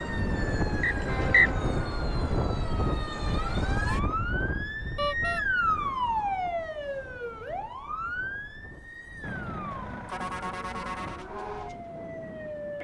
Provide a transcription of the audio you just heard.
(no speech)